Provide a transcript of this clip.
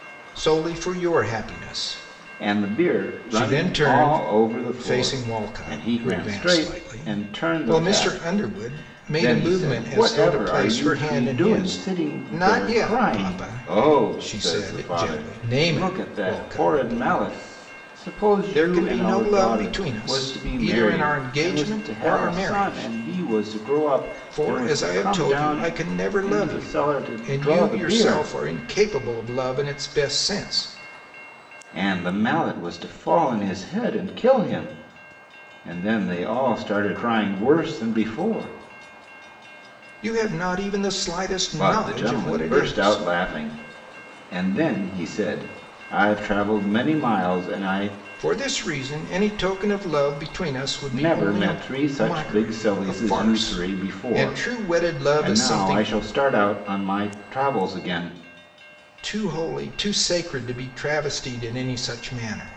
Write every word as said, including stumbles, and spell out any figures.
solely for your happiness. And the beer she then turned, all over the floor, facing Walcott, and he ran straight slightly. and turned the Well, Mister Underwood made then a movement said, as though to place her hand in his. Sitting Not yet, crying? Papa. Oh, she said gently. Name Look it, at that Walcott. horrid mallet. Suppose there could be no love between us, either in our engagement or our marriage. And he was to grow up. For, as I have told you, I can never love you, and you yourself are incapable of love in its best sense. And the mallet was to fall on his head and kill him. And then they all started crying worse than before. You have not even the slightest but knowledge of what it burst is. burst out laughing. And then he said, I've traveled many miles, and I... For this reason, any token of love between us would be never met three such big sillies as you three before. And true wedded love and is something... And now I shall start out on my travels again. Too holy, too sacred to be travestied in any such manner.